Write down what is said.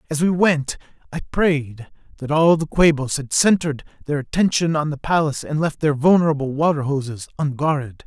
As we went, I prayed that all the Quabos had centered their attention on the palace and left their vulnerable water hoses unguarded.